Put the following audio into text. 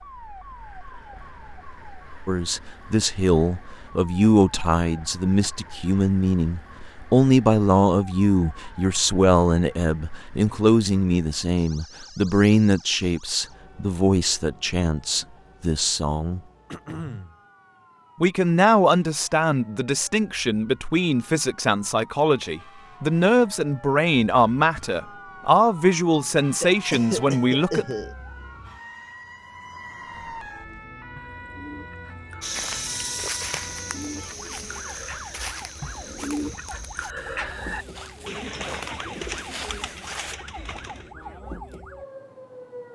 This hill of you tides the mystic human meaning. Only by law of you, your swell and ebb, enclosing me the same, the brain that shapes, the voice that chants this song. We can now understand the distinction between physics and psychology. The nerves and brain are matter. Our visual sensations when we look at